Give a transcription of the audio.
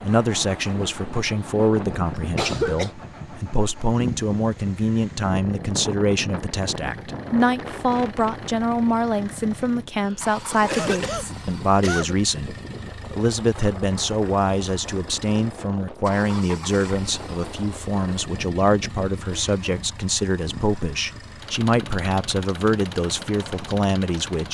Another section was for pushing forward the comprehension bill and postponing to a more convenient time the consideration of the Test Act. Nightfall brought General Marlanxon from the camps outside the gates. And body was recent. Elizabeth had been so wise as to abstain from requiring the observance of a few forms which a large part of her subjects considered as popish. She might perhaps have averted those fearful calamities which,